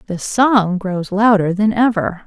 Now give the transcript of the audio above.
The song grows louder than ever.